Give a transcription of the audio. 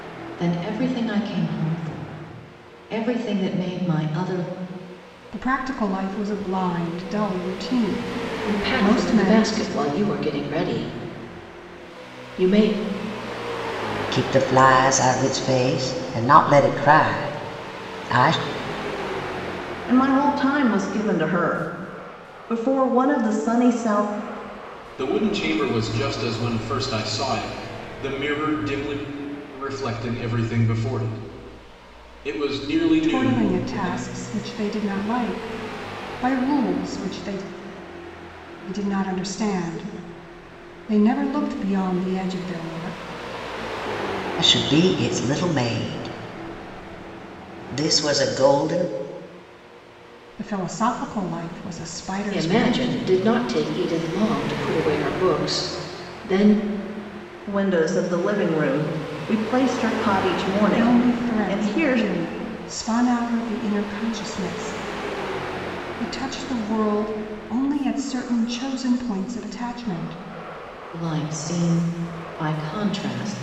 than everything I came home for, everything that made my other... The practical life was a blind, dull routine. You packed the basket while you were getting ready. You made... Keep the flies out of its face and not let it cry. And my whole time was given to her. Before one of the sunny south... The wooden chamber was just as when first I saw it. The mirror dimly reflected everything before it. It was nearly new. Toiling at tasks which they did not like, by rules which they did not understand. They never looked beyond the edge of their work. I should be its little maid. This was a golden... The philosophical life was a spider's... Imagine it did not take Edith long to put away her books. Then... Windows of the living room. We placed her cot each morning. And here she spun out of the inner consciousness. We touched the world only at certain chosen points of attachment. Life seemed, by contrast,